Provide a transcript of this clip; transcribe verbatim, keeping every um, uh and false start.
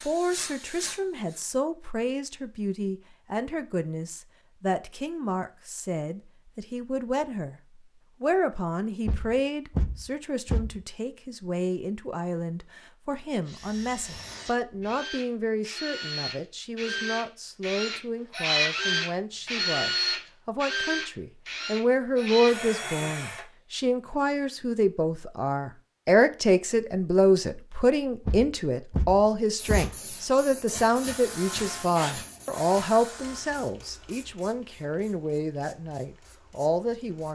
For Sir Tristram had so praised her beauty and her goodness that King Mark said that he would wed her. Whereupon he prayed Sir Tristram to take his way into Ireland for him on message. But not being very certain of it, she was not slow to inquire from whence she was, of what country, and where her lord was born. She inquires who they both are. Eric takes it and blows it, putting into it all his strength, so that the sound of it reaches far. All helped themselves, each one carrying away that night all that he wanted.